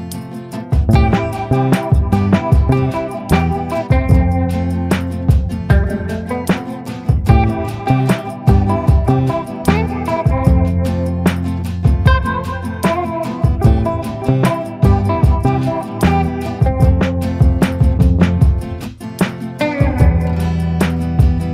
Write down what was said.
(no speech)